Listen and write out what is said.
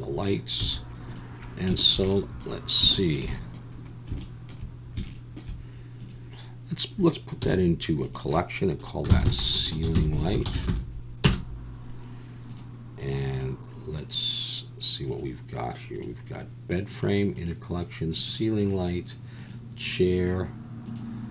the lights. And so let's see. Let's put that into a collection and call that ceiling light. And let's see what we've got here. We've got bed frame in a collection, ceiling light, chair,